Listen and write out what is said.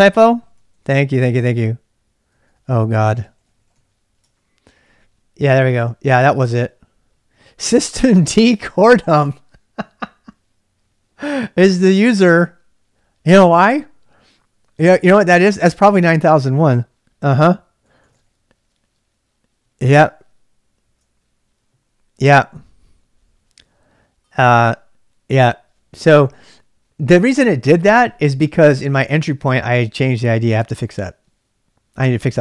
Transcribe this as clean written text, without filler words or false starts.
typo? Thank you. Oh God. Yeah, there we go. Yeah, that was it. System D core dump is the user. You know why? Yeah, you know what that is? That's probably 9001. Yep. Yeah. Yeah. So the reason it did that is because in my entry point I changed the ID. I have to fix that. I need to fix that.